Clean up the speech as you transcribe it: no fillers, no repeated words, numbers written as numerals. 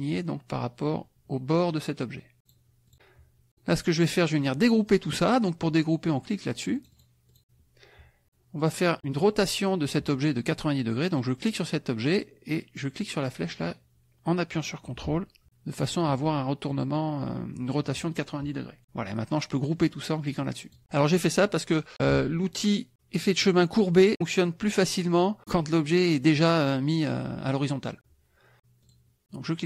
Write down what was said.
aligné donc par rapport au bord de cet objet. Là, ce que je vais faire, je vais venir dégrouper tout ça. Donc pour dégrouper, on clique là-dessus. On va faire une rotation de cet objet de 90 degrés. Donc je clique sur cet objet et je clique sur la flèche là en appuyant sur CTRL de façon à avoir un retournement, une rotation de 90 degrés. Voilà, et maintenant je peux grouper tout ça en cliquant là-dessus. Alors j'ai fait ça parce que l'outil effet de chemin courbé fonctionne plus facilement quand l'objet est déjà mis à l'horizontale. Donc je clique